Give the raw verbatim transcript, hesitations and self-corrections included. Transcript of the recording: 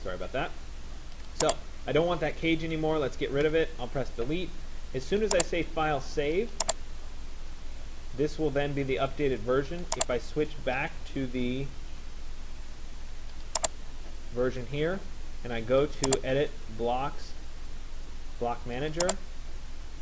Sorry about that. So, I don't want that cage anymore. Let's get rid of it. I'll press delete. As soon as I say file save, this will then be the updated version. If I switch back to the version here, and I go to edit blocks, block manager,